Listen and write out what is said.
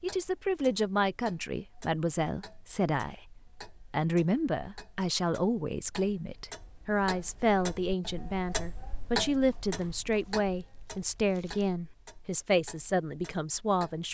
"It is the privilege of my country, mademoiselle," said I. "And remember, I shall always claim it." Her eyes fell at the ancient banter, but she lifted them straightway and stared again. His face had suddenly become suave and